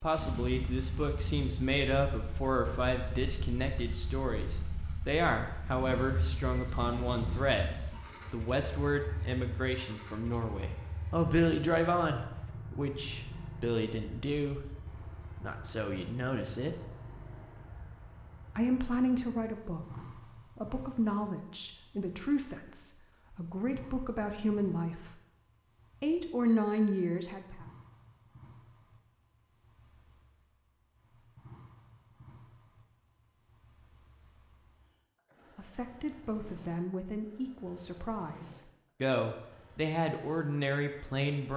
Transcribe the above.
Possibly, this book seems made up of 4 or 5 disconnected stories. They are, however, strung upon one thread: the westward emigration from Norway. "Oh, Billy, drive on!" Which Billy didn't do. Not so you'd notice it. I am planning to write a book of knowledge, in the true sense, a great book about human life. 8 or 9 years had passed. Affected both of them with an equal surprise. Go. They had ordinary, plain